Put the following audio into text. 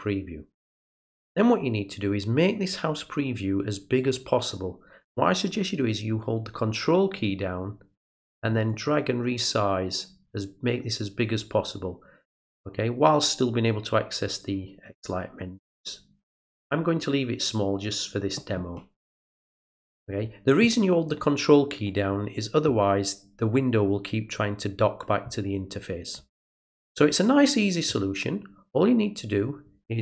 preview. Then what you need to do is make this house preview as big as possible. What I suggest you do is you hold the Control key down and then drag and resize, make this as big as possible, okay, while still being able to access the X-Lite menus. I'm going to leave it small just for this demo. Okay, the reason you hold the Control key down is otherwise the window will keep trying to dock back to the interface. So it's a nice easy solution. All you need to do